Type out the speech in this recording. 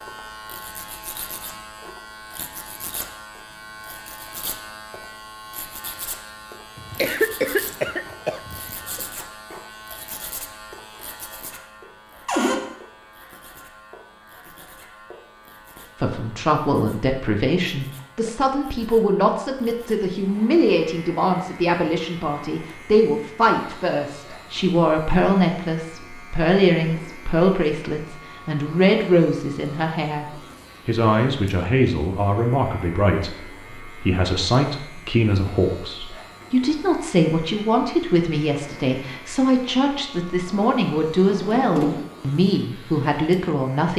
From trouble and deprivation, the Southern people will not submit to the humiliating demands of the Abolition Party. They will fight first. She wore a pearl necklace, pearl earrings, pearl bracelets, and red roses in her hair. His eyes, which are hazel, are remarkably bright. He has a sight keen as a hawk's. You did not say what you wanted with me yesterday, so I judged that this morning would do as well. Me, who had little or nothing